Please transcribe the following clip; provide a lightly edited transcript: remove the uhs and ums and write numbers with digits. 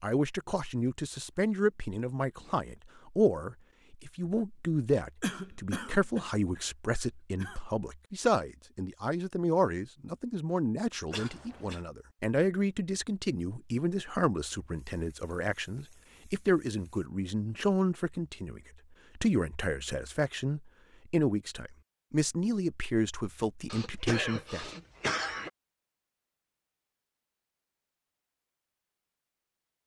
I wish to caution you to suspend your opinion of my client, or, if you won't do that, to be careful how you express it in public. Besides, in the eyes of the Maoris, nothing is more natural than to eat one another, and I agree to discontinue even this harmless superintendence of our actions if there isn't good reason shown for continuing it, to your entire satisfaction, in a week's time. Miss Neely appears to have felt the imputation fasten.